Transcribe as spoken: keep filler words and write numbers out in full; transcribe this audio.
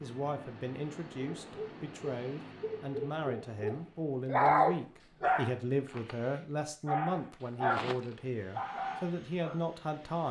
His wife had been introduced, betrothed, and married to him all in one week. He had lived with her less than a month when he was ordered here, so that he had not had time